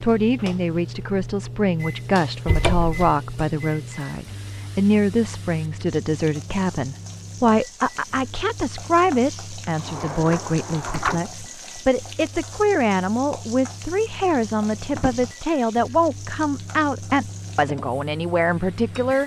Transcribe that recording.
Toward evening they reached a crystal spring which gushed from a tall rock by the roadside, and near this spring stood a deserted cabin. "Why, I can't describe it," answered the boy, greatly perplexed, "but it's a queer animal with 3 hairs on the tip of its tail that won't come out and—" "Wasn't going anywhere in particular?"